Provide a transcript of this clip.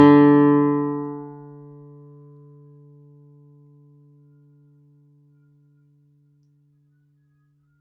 (no speech)